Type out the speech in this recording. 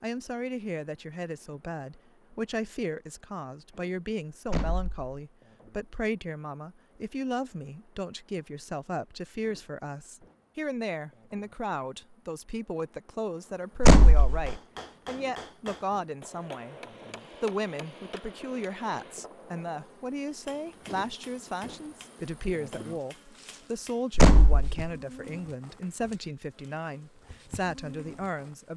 I am sorry to hear that your head is so bad, which I fear is caused by your being so melancholy. But pray, dear mamma, if you love me, don't give yourself up to fears for us. Here and there, in the crowd, those people with the clothes that are perfectly all right, and yet look odd in some way. The women with the peculiar hats, and the, what do you say, last year's fashions? It appears that Wolfe, the soldier who won Canada for England in 1759, sat under the arms of